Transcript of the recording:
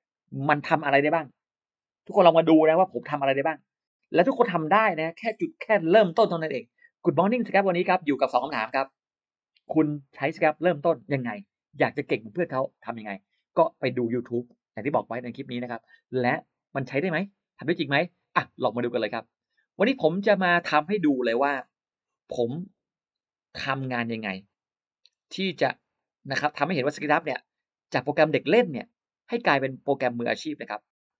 มันทำอะไรได้บ้างทุกคนลองมาดูนะว่าผมทำอะไรได้บ้างและทุกคนทำได้นะแค่เริ่มต้นเท่านั้นเอง Good Morning Scrap วันนี้ครับอยู่กับ2คำถามครับคุณใช้ Scrap เริ่มต้นยังไงอยากจะเก่งเหมือนเพื่อนเขาทำยังไงก็ไปดู YouTube อย่างที่บอกไว้ในคลิปนี้นะครับและมันใช้ได้ไหมทำได้จริงไหมลองมาดูกันเลยครับวันนี้ผมจะมาทำให้ดูเลยว่าผมทำงานยังไงที่จะนะครับทำให้เห็นว่า Scrap เนี่ยจากโปรแกรมเด็กเล่นเนี่ยให้กลายเป็นโปรแกรมมืออาชีพนะครับ